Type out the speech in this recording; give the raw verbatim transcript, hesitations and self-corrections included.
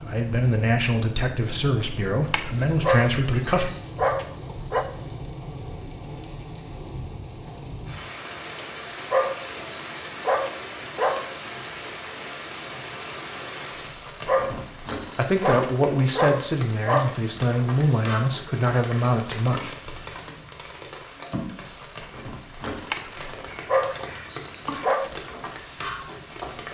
I had been in the National Detective Service Bureau and then was transferred to the Customs. I think that what we said sitting there, with the stunning moonlight on us, could not have amounted to much.